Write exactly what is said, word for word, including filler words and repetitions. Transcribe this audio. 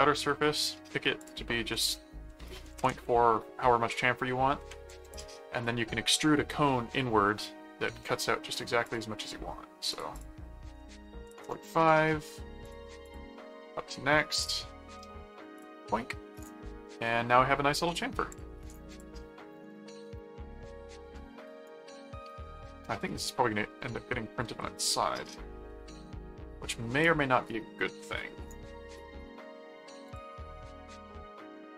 outer surface, pick it to be just zero point four, however much chamfer you want, and then you can extrude a cone inward that cuts out just exactly as much as you want. So zero point five, up to next, boink, and now we have a nice little chamfer. I think this is probably going to end up getting printed on its side, which may or may not be a good thing.